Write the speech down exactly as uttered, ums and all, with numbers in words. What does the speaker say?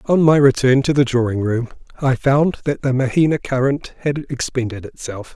On my return to the drawing room, I found that the Mahina current had expended itself.